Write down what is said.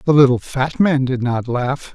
The little fat man did not laugh.